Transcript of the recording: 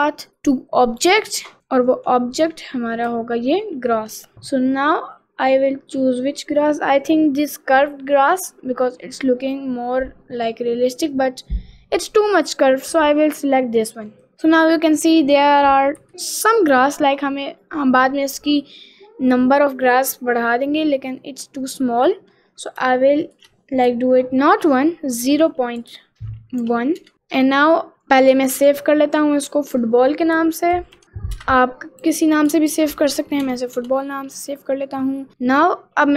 Path to object और वो object हमारा होगा ये grass. So now I will choose which grass. I think this curved grass because it's looking more like realistic, but it's too much curved, so I will select this one. So now you can see there are some grass, like हम बाद में इसकी number of grass बढ़ा देंगे, लेकिन it's too small, so I will like do it not 1, 0.1. and now पहले मैं save कर लेता हूँ इसको फुटबॉल के नाम से. आप किसी नाम से भी सेव कर सकते हैं, मैं इसे फुटबॉल नाम से सेव कर लेता हूँ. नाउ अब